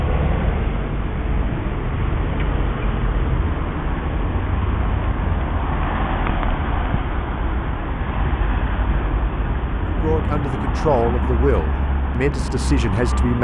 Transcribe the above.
Brought under the control of the will. Momentous decision has to be made.